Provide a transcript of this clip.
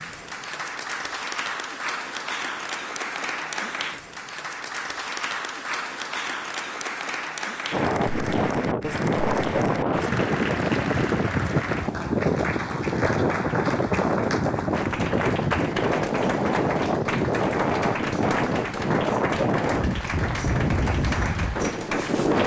(no speech)